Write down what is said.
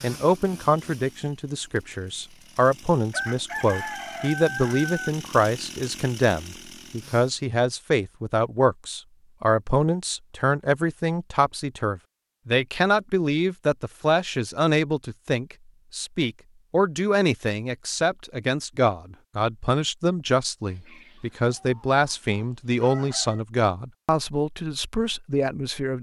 in open contradiction to the Scriptures, our opponents misquote, "He that believeth in Christ is condemned, because he has faith without works." Our opponents turn everything topsy-turvy. They cannot believe that the flesh is unable to think, speak, or do anything except against God. God punished them justly, because they blasphemed the only Son of God. Possible to disperse the atmosphere of